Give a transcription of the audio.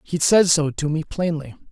He says so to me plainly.